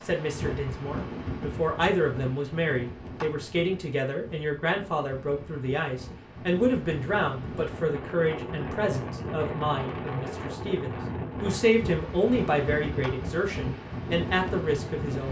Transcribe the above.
said Mr. Dinsmore, before either of them was married. They were skating together, and your grandfather broke through the ice, and would have been drowned but for the courage and presence of mind of Mr. Stevens, who saved him only by very great exertion, and at the risk of his own